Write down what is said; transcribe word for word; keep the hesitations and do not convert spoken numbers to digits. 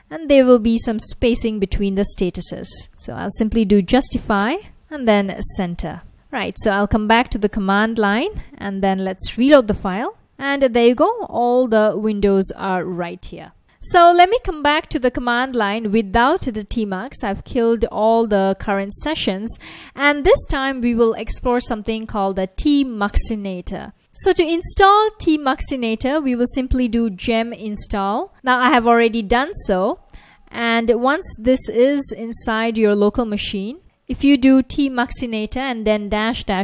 and there will be some spacing between the statuses. So I'll simply do justify and then center. Right, so I'll come back to the command line and then let's reload the file. And there you go, all the windows are right here. So let me come back to the command line without the tmux. I've killed all the current sessions, and this time we will explore something called the tmuxinator. So to install tmuxinator, we will simply do gem install. Now I have already done so, and once this is inside your local machine, if you do tmuxinator and then dash dash